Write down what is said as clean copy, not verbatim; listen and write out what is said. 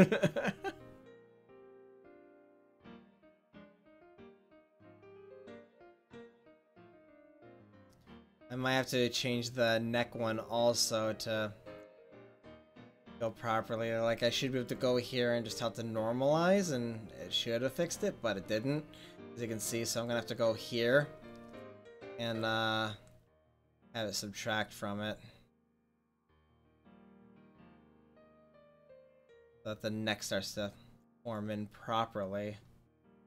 I might have to change the neck one also to go properly. Like, I should be able to go here and just tell it to normalize, and it should have fixed it, but it didn't, as you can see. So I'm gonna have to go here and have it subtract from it. So that the neck starts to form in properly.